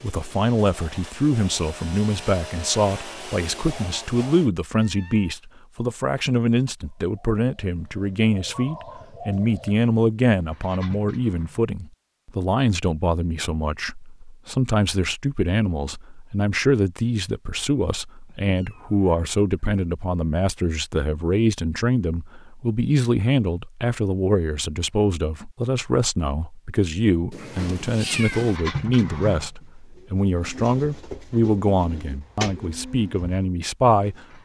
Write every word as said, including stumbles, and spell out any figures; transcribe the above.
With a final effort, he threw himself from Numa's back and sought, by his quickness, to elude the frenzied beast for the fraction of an instant that would permit him to regain his feet and meet the animal again upon a more even footing. The lions don't bother me so much. Sometimes they're stupid animals, and I'm sure that these that pursue us, and who are so dependent upon the masters that have raised and trained them, will be easily handled after the warriors are disposed of. Let us rest now, because you and Lieutenant Smith Oldwick need the rest, and when you are stronger, we will go on again. Ironically speak of an enemy spy